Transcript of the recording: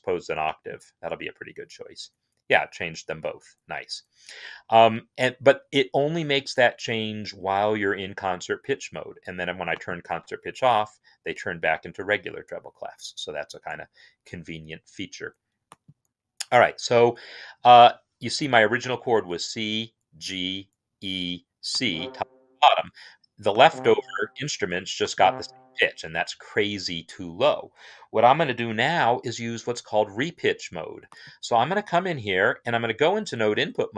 opposed to an octave. That'll be a pretty good choice. Yeah, changed them both. Nice. But it only makes that change while you're in concert pitch mode. And then when I turn concert pitch off, they turn back into regular treble clefs. So that's a kind of convenient feature. All right, so you see my original chord was C, G, E, C, top and bottom. The leftover instruments just got the same pitch, and that's crazy too low. What I'm going to do now is use what's called repitch mode. So I'm going to come in here, and I'm going to go into node input